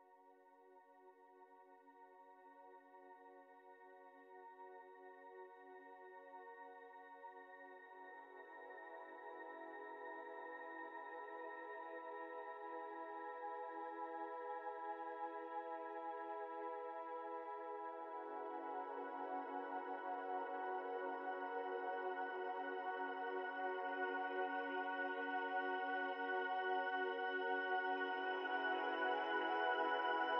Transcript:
(no speech)